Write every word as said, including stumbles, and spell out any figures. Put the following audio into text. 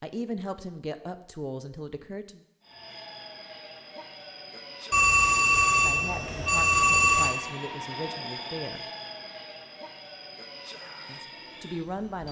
I even helped him get up tools until it occurred to me I had compartmented twice when it was originally there. To be run by an